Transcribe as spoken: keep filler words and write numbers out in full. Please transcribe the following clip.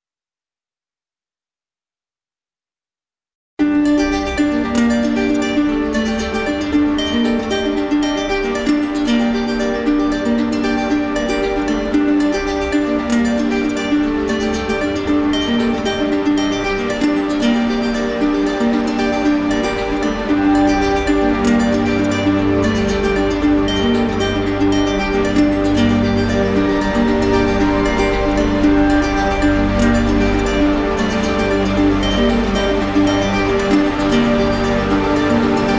(no speech)